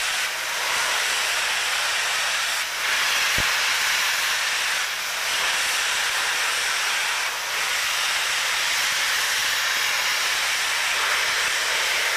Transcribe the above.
(no speech)